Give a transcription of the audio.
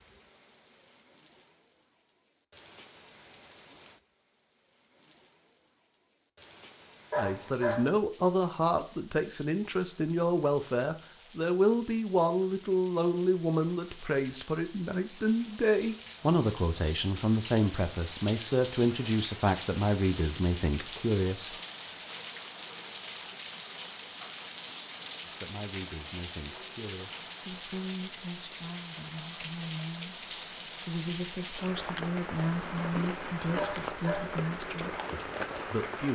As there is no other heart that takes an interest in your welfare, there will be one little lonely woman that prays for it night and day. One other quotation from the same preface may serve to introduce a fact that my readers may think curious. To visit this horse that lured man from the lake and dared to dispute his mastery. But few